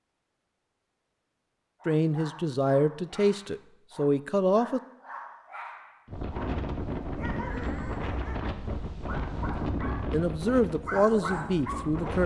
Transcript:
Strain his desire to taste it, so he cut off a and observed the qualities of beef through the curtain.